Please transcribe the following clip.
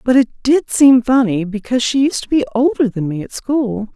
But it did seem funny because she used to be older than me at school.